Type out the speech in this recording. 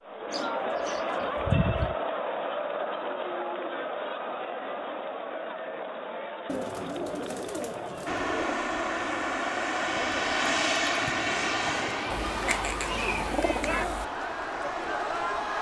(no speech)